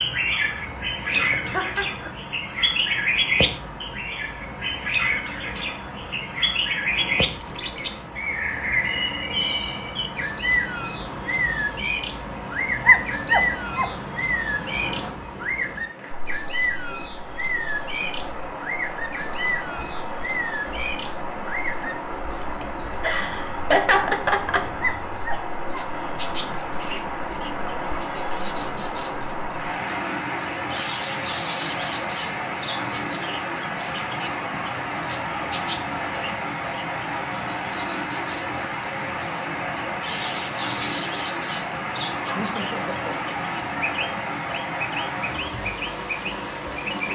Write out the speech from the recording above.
(no speech)